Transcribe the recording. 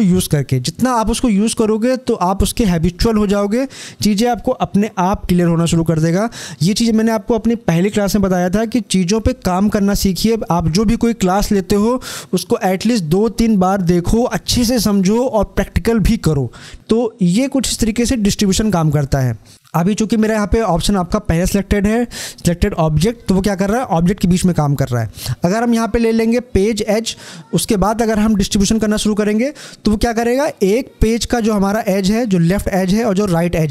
Use करके। जितना आप उसको यूज़ करोगे तो आप उसके हैबिचुअल हो जाओगे, चीज़ें आपको अपने आप क्लियर होना शुरू कर देगा। ये चीज़ मैंने आपको अपनी पहली क्लास में बताया था कि चीज़ों पे काम करना सीखिए। आप जो भी कोई क्लास लेते हो उसको एटलीस्ट 2-3 बार देखो, अच्छे से समझो और प्रैक्टिकल भी करो। तो ये कुछ इस तरीके से डिस्ट्रीब्यूशन काम करता है। अभी चूंकि मेरा यहाँ पे ऑप्शन आपका पहले सिलेक्टेड है, सिलेक्टेड ऑब्जेक्ट, तो वो क्या कर रहा है, ऑब्जेक्ट के बीच में काम कर रहा है। अगर हम यहाँ पे ले लेंगे पेज एज, उसके बाद अगर हम डिस्ट्रीब्यूशन करना शुरू करेंगे तो वो क्या करेगा, एक पेज का जो हमारा एज है, जो लेफ्ट एज है और जो राइट एज